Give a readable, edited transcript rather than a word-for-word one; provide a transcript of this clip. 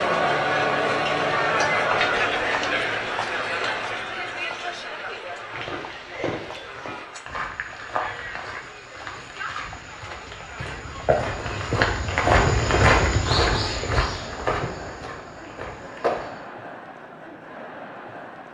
(no speech)